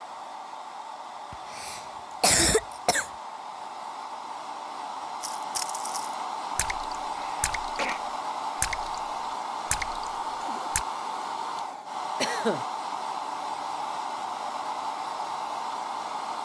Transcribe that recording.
(no speech)